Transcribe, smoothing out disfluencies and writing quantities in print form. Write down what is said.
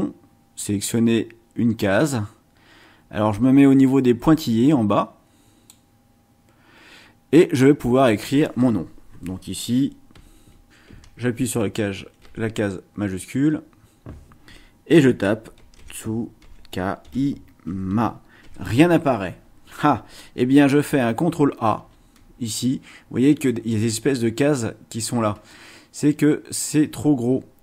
sélectionner une case. Alors je me mets au niveau des pointillés en bas. Et je vais pouvoir écrire mon nom. Donc ici, j'appuie sur la case majuscule. Et je tape Tsukaima. Rien n'apparaît. Ah, eh bien je fais un CTRL A. Ici, vous voyez qu'il y a des espèces de cases qui sont là. C'est que c'est trop gros.